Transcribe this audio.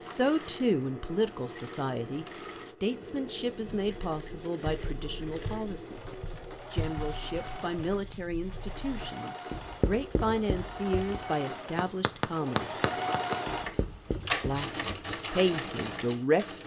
So too in political society, statesmanship is made possible by traditional policies, generalship by military institutions, great financiers by established commerce. Flat, paid to direct